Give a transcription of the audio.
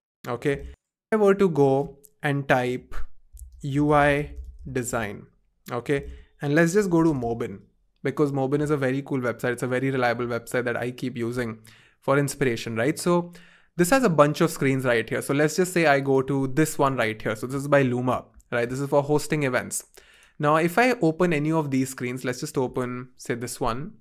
Okay, if I were to go and type UI design, okay, and let's just go to Mobin, because Mobin is a very cool website. It's a very reliable website that I keep using for inspiration, right? So this has a bunch of screens right here. So let's just say I go to this one right here. So this is by Luma, right? This is for hosting events. Now, if I open any of these screens, let's just open, say, this one.